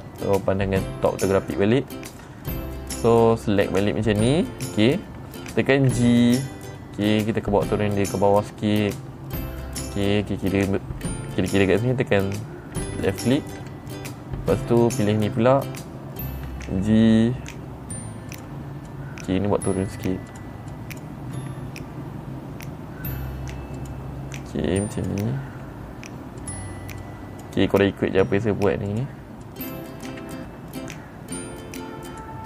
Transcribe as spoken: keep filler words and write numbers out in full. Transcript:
So pandangan top ortografik balik. So select balik macam ni. Okey, tekan G. Okey, kita ke bawah turun dia ke bawah sikit. Okey, kira-kira kira-kira kat sini tekan left click. Lepas tu pilih ni pula G. Okey, ni buat turun sikit. Okey, macam ni. Okey, korang ikut je apa yang saya buat ni.